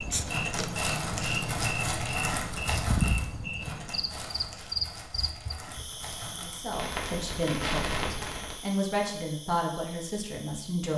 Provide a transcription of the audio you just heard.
So, then she didn't cope, and was wretched in the thought of what her sister must endure.